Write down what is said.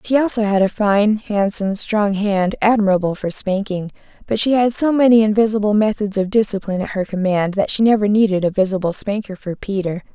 She also had a fine, handsome, strong hand admirable for spanking, but she had so many invisible methods of discipline at her command that she never needed a visible spanker for Peter.